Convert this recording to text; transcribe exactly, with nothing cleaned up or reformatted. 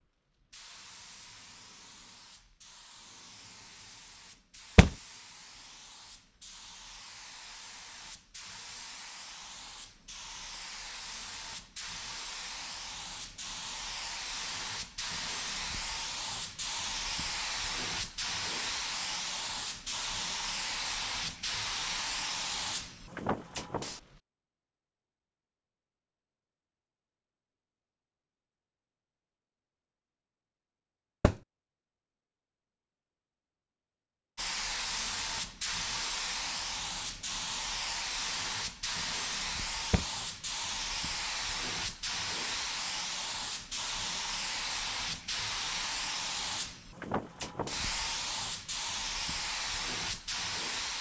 (no speech)